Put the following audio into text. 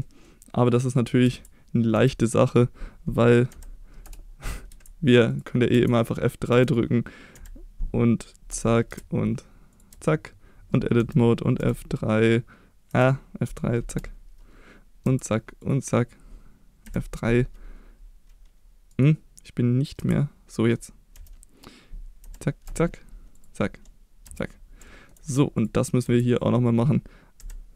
Aber das ist natürlich eine leichte Sache, weil wir können ja immer einfach F3 drücken und zack und zack und Edit Mode und F3, F3, zack und zack, F3. Ich bin nicht mehr, so jetzt. Zack, zack, zack, zack. So, und das müssen wir hier auch nochmal machen.